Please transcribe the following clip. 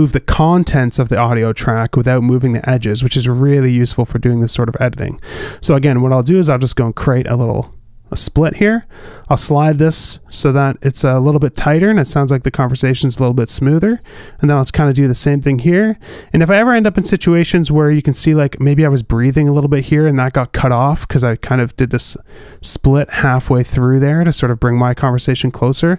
move the contents of the audio track without moving the edges, which is really useful for doing this sort of editing. So again, what I'll do is I'll just go and create a split here. I'll slide this so that it's a little bit tighter and it sounds like the conversation's a little bit smoother. And then I'll kind of do the same thing here. And if I ever end up in situations where you can see like maybe I was breathing a little bit here and that got cut off because I kind of did this split halfway through there to sort of bring my conversation closer,